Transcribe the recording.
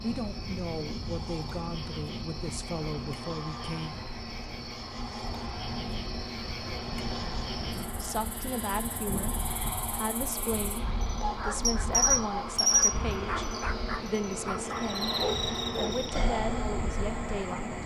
We don't know what they've gone through with this fellow before we came. Soft in a bad humor, had the spleen, dismissed everyone except for Paige, who then dismissed him, and went to bed while it was yet daylight.